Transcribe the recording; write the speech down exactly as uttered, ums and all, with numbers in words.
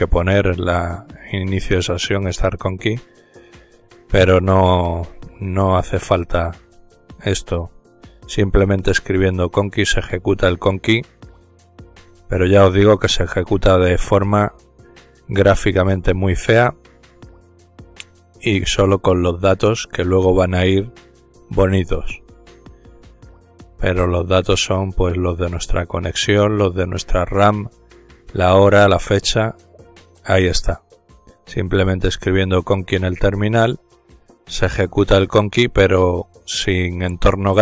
que poner la inicio de sesión Start con Key, pero no, no hace falta esto. Simplemente escribiendo Conky se ejecuta el Conky, pero ya os digo que se ejecuta de forma gráficamente muy fea y solo con los datos que luego van a ir bonitos. Pero los datos son pues los de nuestra conexión, los de nuestra RAM, la hora, la fecha, ahí está. Simplemente escribiendo Conky en el terminal se ejecuta el Conky, pero sin entorno